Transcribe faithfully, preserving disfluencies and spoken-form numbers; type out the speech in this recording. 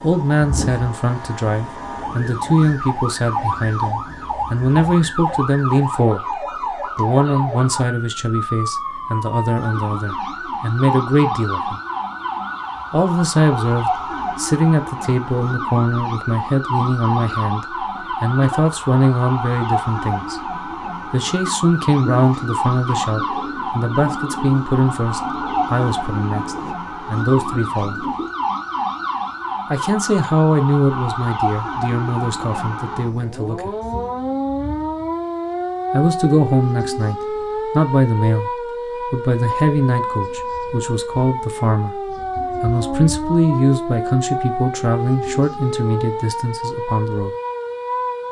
Old man sat in front to drive, and the two young people sat behind him, and whenever he spoke to them, leaned forward, the one on one side of his chubby face, and the other on the other, and made a great deal of him. All this I observed, sitting at the table in the corner with my head leaning on my hand, and my thoughts running on very different things. The chaise soon came round to the front of the shop, and the baskets being put in first, I was put in next, and those three followed. I can't say how I knew it was my dear, dear mother's coffin that they went to look at. I was to go home next night, not by the mail, but by the heavy night coach, which was called the Farmer, and was principally used by country people travelling short intermediate distances upon the road.